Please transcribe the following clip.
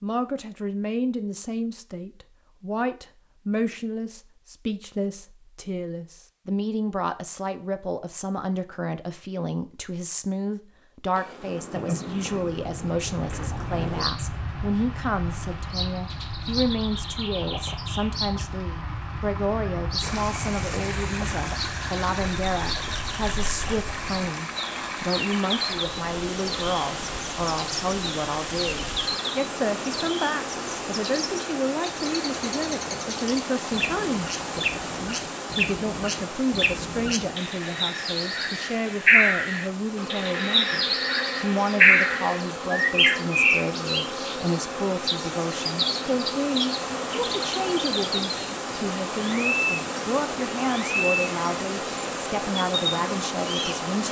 Margaret had remained in the same state, white, motionless, speechless, tearless. The meeting brought a slight ripple of some undercurrent of feeling to his smooth, dark face that was usually as motionless as a clay mask. "When he comes," said Tonia, "he remains 2 days, sometimes 3. Gregorio, the small son of old Luisa, the lavandera, has a swift pony. Don't you monkey with my Lulu girl, or I'll tell you what I'll do." "Yes, sir, she'll come back, but I don't think she will like to leave Mrs. Lennox at such an interesting time," said Catherine, who did not much approve of a stranger entering the household to share with her in her ruling care of Margaret. He wanted her to call his bloodthirstiness bravery and his cruelty devotion. "Poor thing, what a change it will be to her from Milford." "Throw up your hands," he ordered loudly, stepping out of the wagon shed with his windshield